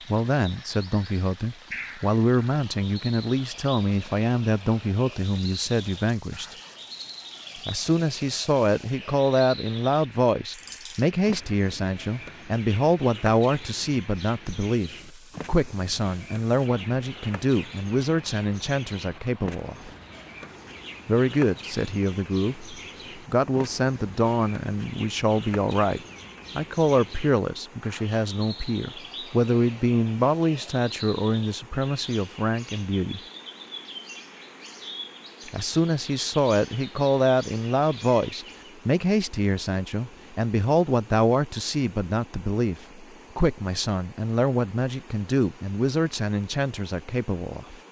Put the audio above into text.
"Well then," said Don Quixote, "while we're mounting you can at least tell me if I am that Don Quixote whom you said you vanquished." As soon as he saw it, he called out in loud voice, "Make haste here, Sancho, and behold what thou art to see but not to believe. Quick, my son, and learn what magic can do, and wizards and enchanters are capable of." "Very good," said he of the Grove. "God will send the dawn, and we shall be all right. I call her peerless, because she has no peer, whether it be in bodily stature or in the supremacy of rank and beauty." As soon as he saw it, he called out in loud voice, "Make haste here, Sancho, and behold what thou art to see but not to believe. Quick, my son, and learn what magic can do, and wizards and enchanters are capable of."